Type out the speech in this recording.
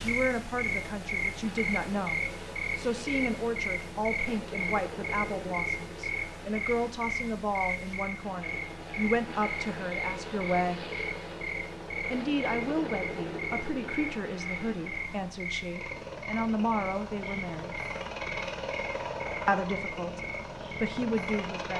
You were in a part of the country which you did not know. So seeing an orchard, all pink and white with apple blossoms, and a girl tossing a ball in one corner, you went up to her to ask your way. Indeed, I will wed thee. A pretty creature is the hoodie, answered she, and on the morrow they were married. Rather difficult, but he would do his best.